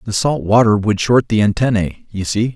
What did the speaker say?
The salt water would short the antennae, you see?